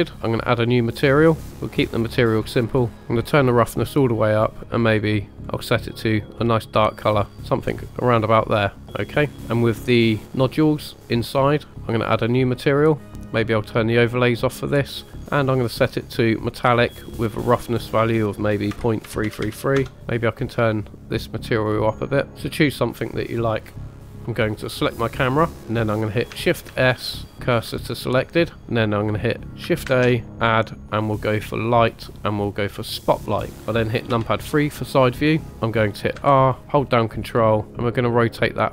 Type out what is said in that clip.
I'm going to add a new material. We'll keep the material simple. I'm going to turn the roughness all the way up, and maybe I'll set it to a nice dark colour, something around about there. Okay, and with the nodules inside, I'm going to add a new material. Maybe I'll turn the overlays off for this, and I'm going to set it to metallic with a roughness value of maybe 0.333. Maybe I can turn this material up a bit. So choose something that you like. I'm going to select my camera, and then I'm going to hit Shift S, cursor to selected, and then I'm going to hit Shift A, add, and we'll go for light, and we'll go for spotlight. I'll then hit numpad 3 for side view. I'm going to hit R, hold down Control, and we're going to rotate that